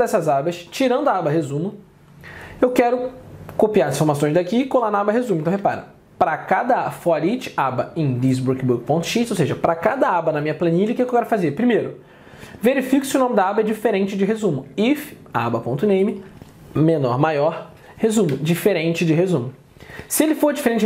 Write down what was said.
dessas abas, tirando a aba resumo, eu quero copiar as informações daqui e colar na aba resumo. Então repara, para cada for each aba in this workbook.sheets, ou seja, para cada aba na minha planilha, o que eu quero fazer? Primeiro, verifique se o nome da aba é diferente de resumo. If aba.name menor maior resumo, diferente de resumo. Se ele for diferente